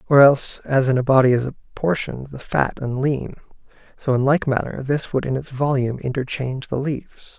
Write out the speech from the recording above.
or else, as in a body is apportioned the fat and lean, so in like manner this would in its volume interchange the leaves.